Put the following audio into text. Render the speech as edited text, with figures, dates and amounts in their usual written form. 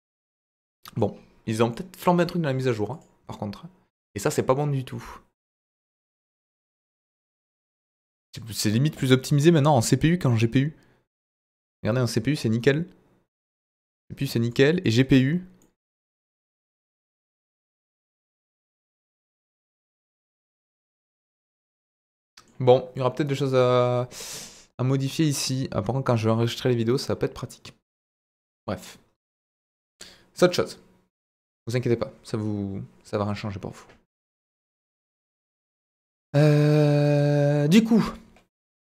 Bon, ils ont peut-être flambé un truc dans la mise à jour, hein, par contre. Et ça, c'est pas bon du tout. C'est limite plus optimisé maintenant en CPU qu'en GPU. Regardez, en CPU, c'est nickel. CPU, c'est nickel. Et GPU... Bon, il y aura peut-être des choses à modifier ici. Par contre, quand je vais enregistrer les vidéos, ça va pas être pratique. Bref. C'est autre chose. Vous inquiétez pas, ça va rien changer pour vous. Du coup,